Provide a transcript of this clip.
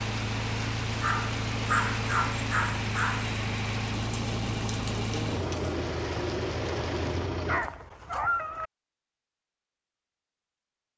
(no speech)